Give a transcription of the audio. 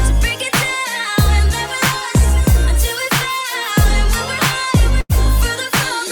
(no speech)